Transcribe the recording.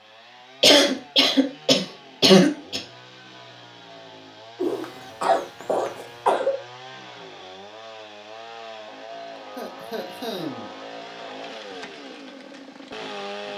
(no speech)